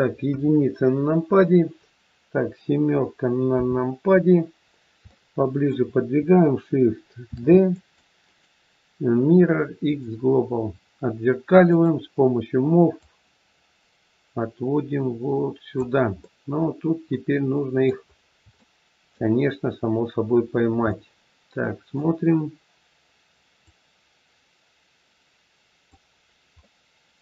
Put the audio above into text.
Так, единица на нампаде. Так, семерка на нампаде. Поближе подвигаем. Shift D. Mirror X Global. Отзеркаливаем с помощью Move. Отводим вот сюда. Но тут теперь нужно их, конечно, само собой поймать. Так, смотрим.